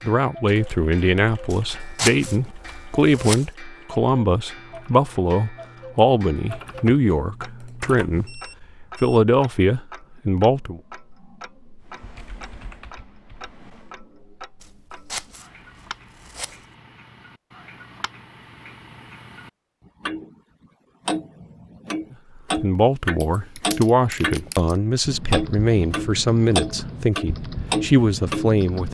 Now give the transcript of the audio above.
The route lay through Indianapolis, Dayton, Cleveland, Columbus, Buffalo, Albany, New York, Trenton, Philadelphia, and Baltimore. To Washington. Mrs. Pitt remained for some minutes, thinking. She was aflame with